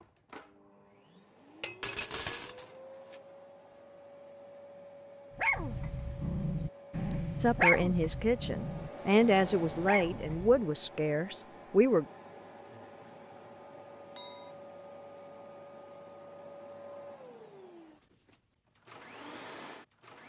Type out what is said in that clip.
Supper in his kitchen, and as it was late and wood was scarce, we were